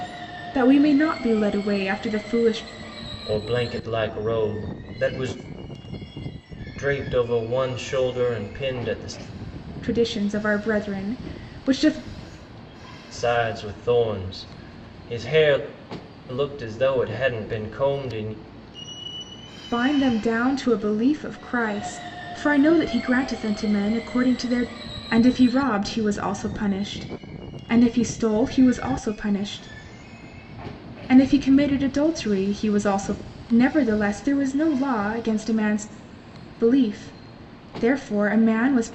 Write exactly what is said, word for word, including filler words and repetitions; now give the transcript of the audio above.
that we may not be led away after the foolish or blanket-like robe that was draped over one shoulder and pinned at the traditions of our brethren, which doth sides with thorns. His hair looked as though it hadn't been combed in. Bind them down to a belief of Christ, for I know that he granteth unto men according to their. And if he robbed, he was also punished. And if he stole, he was also punished. And if he committed adultery, he was also. Nevertheless, there was no law against a man's belief. Therefore, a man was